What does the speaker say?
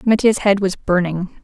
Mattia's head was burning.